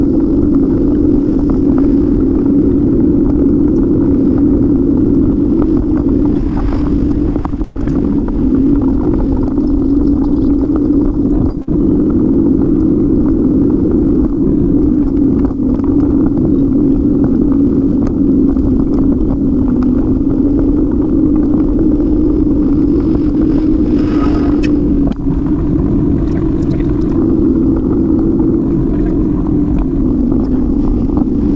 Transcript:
(no speech)